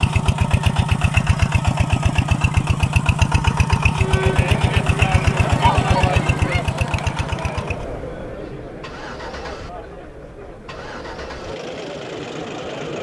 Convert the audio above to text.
(no speech)